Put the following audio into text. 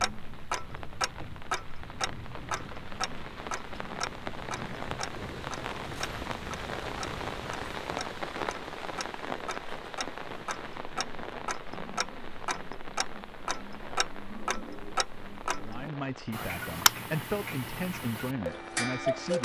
My teeth at them and felt intense enjoyment when I succeeded.